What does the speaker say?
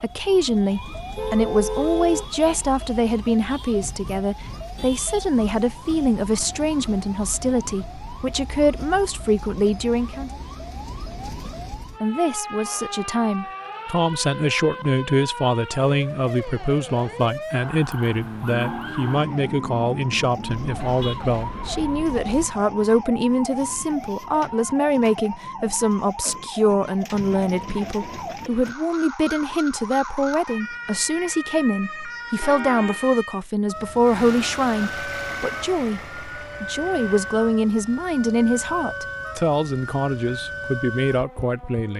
Occasionally, and it was always just after they had been happiest together, they suddenly had a feeling of estrangement and hostility, which occurred most frequently during and this was such a time. Tom sent a short note to his father telling of the proposed long flight and intimated that he might make a call in Shopton if all went well. She knew that his heart was open even to the simple, artless merrymaking of some obscure and unlearned people who had warmly bidden him to their poor wedding. As soon as he came in, he fell down before the coffin as before a holy shrine. But joy was glowing in his mind and in his heart. Tells and cottages could be made out quite plainly.